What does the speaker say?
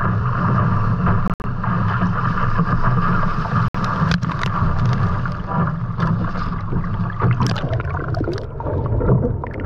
(no speech)